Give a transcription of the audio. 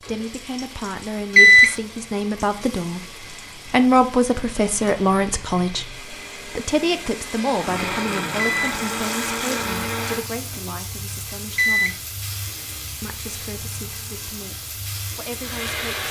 Demi became a partner and lived to see his name above the door. And Rob was a professor at Lawrence College. But Teddy eclipsed them all by becoming an eloquent and famous poet, to the great delight of his astonished mother. Much as courtesy with him, for everyone's hopes